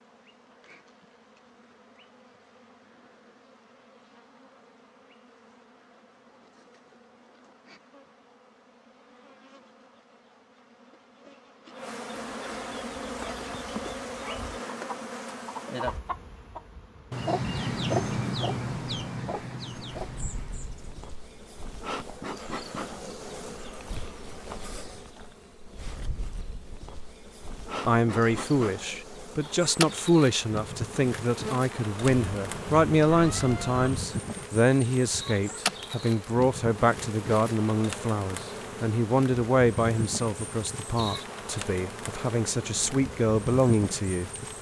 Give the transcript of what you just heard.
Mira. I am very foolish, but just not foolish enough to think that I could win her. Write me a line sometimes. Then he escaped, having brought her back to the garden among the flowers. Then he wandered away by himself across the park. To be, of having such a sweet girl belonging to you.